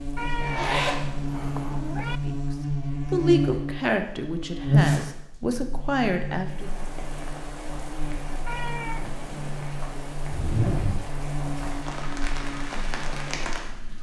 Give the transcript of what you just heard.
The legal character which it has was acquired after